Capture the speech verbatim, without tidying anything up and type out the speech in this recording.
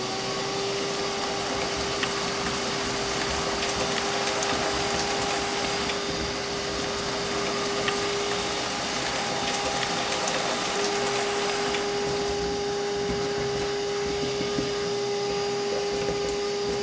(no speech)